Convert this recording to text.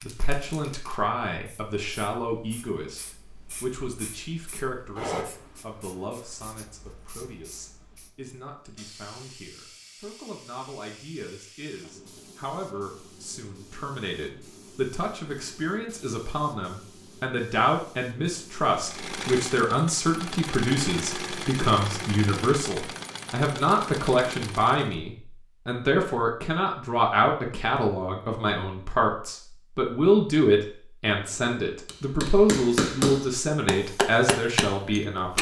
The petulant cry of the shallow egoist, which was the chief characteristic of the love sonnets of Proteus, is not to be found here. Circle of novel ideas is, however, soon terminated. The touch of experience is upon them, and the doubt and mistrust which their uncertainty produces becomes universal. I have not the collection by me, and therefore cannot draw out a catalogue of my own parts, but will do it and send it. The proposals you will disseminate as there shall be an opportunity.